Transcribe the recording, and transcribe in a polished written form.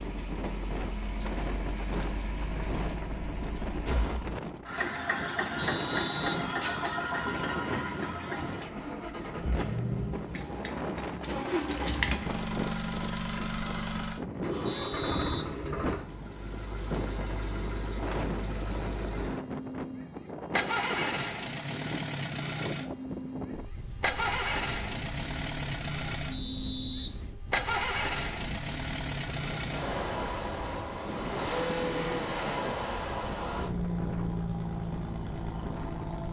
(no speech)